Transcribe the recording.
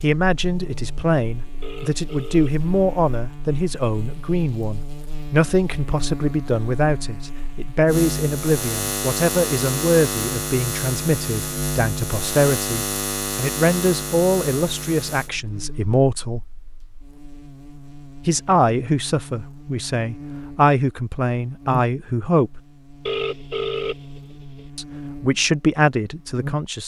He imagined, it is plain, that it would do him more honour than his own green one. Nothing can possibly be done without it. It buries in oblivion whatever is unworthy of being transmitted down to posterity, and it renders all illustrious actions immortal. 'Tis I who suffer, we say, I who complain, I who hope, which should be added to the consciousness